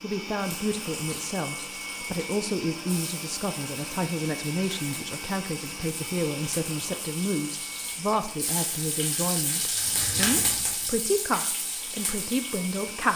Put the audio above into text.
will be found beautiful in itself, but it also is easy to discover that the titles and explanations which are calculated to place the hero in certain receptive moods vastly add to his enjoyment. Pretty car and pretty brindled cow.